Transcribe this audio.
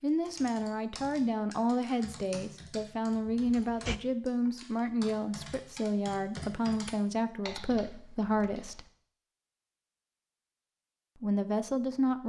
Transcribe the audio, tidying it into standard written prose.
In this manner I tarred down all the headstays, but found the rigging about the jib booms, martingale, and spritsail yard, upon which I was afterwards put, the hardest. When the vessel does not